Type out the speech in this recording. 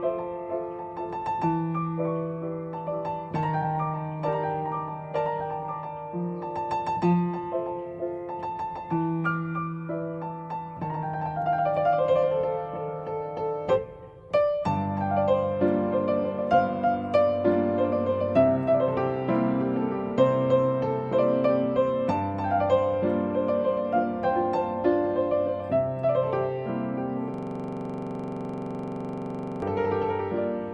(no speech)